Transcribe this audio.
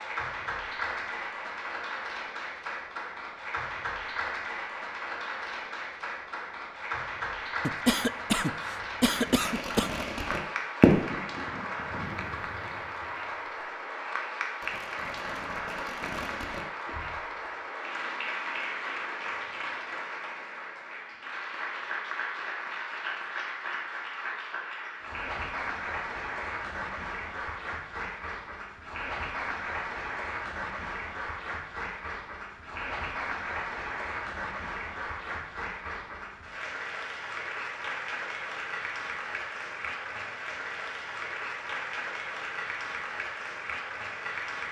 (no speech)